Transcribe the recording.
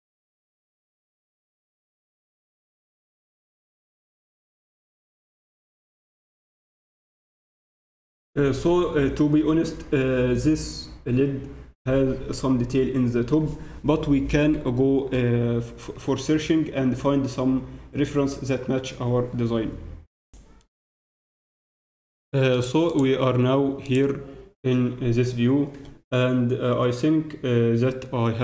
To be honest, this LED has some detail in the top, but we can go for searching and find some reference that match our design. So we are now here in this view, and I think that I have